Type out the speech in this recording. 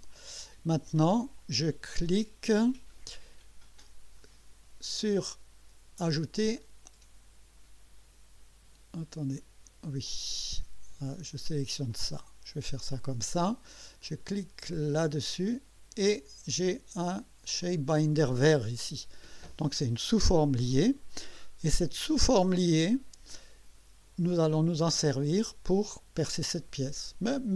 Maintenant, je clique sur ajouter. Attendez, oui, je sélectionne ça. Je vais faire ça comme ça. Je clique là-dessus et j'ai un shape binder vert ici. Donc c'est une sous-forme liée. Et cette sous-forme liée, nous allons nous en servir pour percer cette pièce.